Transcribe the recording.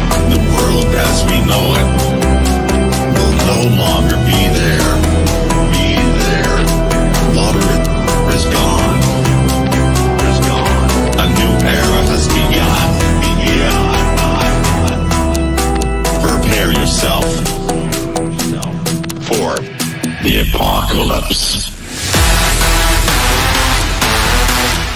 The world as we know it will no longer be there. Moderate is gone. A new era has begun. Prepare yourself for the apocalypse.